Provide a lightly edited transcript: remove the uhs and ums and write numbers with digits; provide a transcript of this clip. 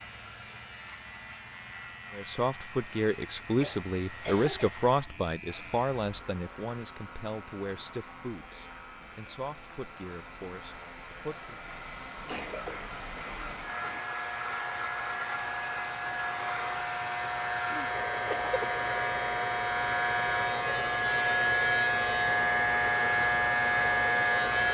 wear soft footgear exclusively. The risk of frostbite is far less than if one is compelled to wear stiff boots. In soft footgear, of course, the foot can